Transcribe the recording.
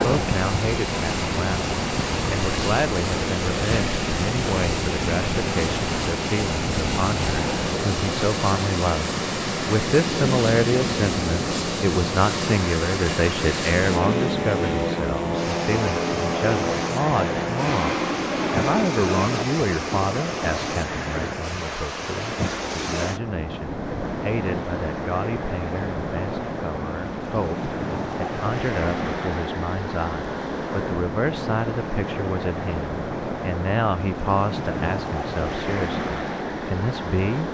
Oaktown hated Captain West, and would gladly have been revenged in any way for the gratification of their feelings upon her whom he so fondly loved. With this similarity of sentiment, it was not singular that they should ere long discover themselves in feeling to each other. "Maud, Ma, have I ever wronged you or your father?" asked Captain West one reproachfully, his imagination, aided by that gaudy painter and fancy colorer, Hope, had conjured up before his mind's eye. But the reverse side of the picture was at hand, and now he paused to ask himself seriously, "Can this be?